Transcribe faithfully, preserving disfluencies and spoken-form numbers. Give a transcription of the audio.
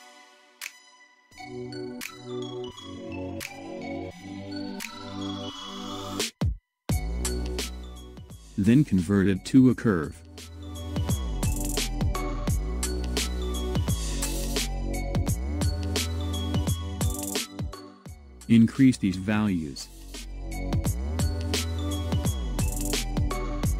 Then convert it to a curve. Increase these values.